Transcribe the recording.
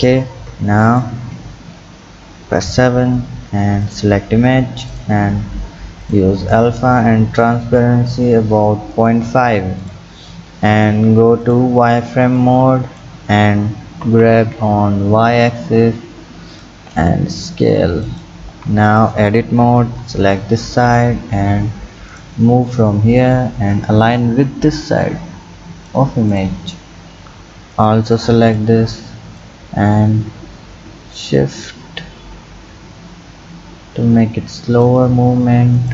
Okay, now press 7 and select image and use alpha and transparency about 0.5 and go to wireframe mode and grab on y-axis and scale. Now edit mode, select this side and move from here and align with this side of image. Also select this and shift to make it slower movement.